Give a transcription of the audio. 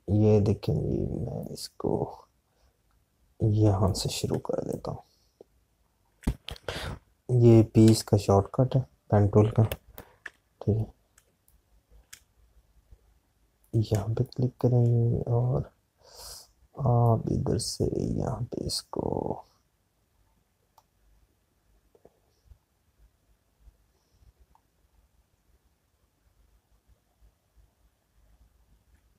ये देखें जी, मैं इसको यहाँ से शुरू कर देता हूँ। ये पीस का शॉर्टकट है पेन टूल का, ठीक है। यहाँ पे क्लिक करेंगे और आप इधर से यहाँ पे इसको